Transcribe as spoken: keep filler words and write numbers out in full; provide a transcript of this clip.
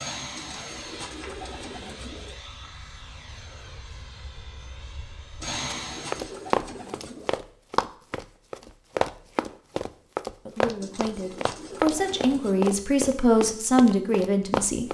Acquainted. For such inquiries presuppose some degree of intimacy.